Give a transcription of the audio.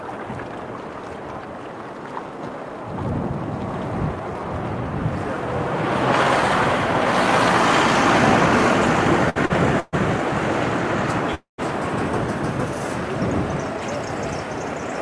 (no speech)